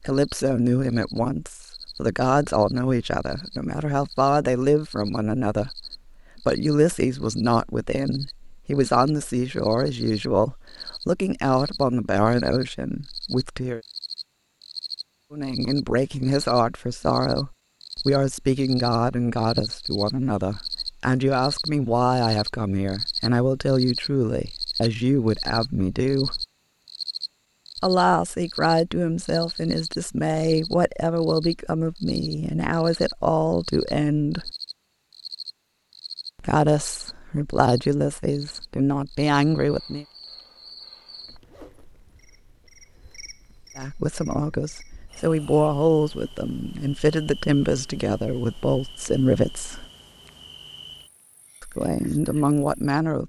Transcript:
Calypso knew him at once, for the gods all know each other, no matter how far they live from one another. But Ulysses was not within. He was on the seashore as usual, looking out upon the barren ocean, with tears groaning and breaking his heart for sorrow. We are speaking god and goddess to one another, and you ask me why I have come here, and I will tell you truly, as you would have me do. Alas, he cried to himself in his dismay, whatever will become of me, and how is it all to end? Goddess, replied Ulysses, do not be angry with me. Back with some augers, so he bore holes with them, and fitted the timbers together with bolts and rivets. Exclaimed, among what manner of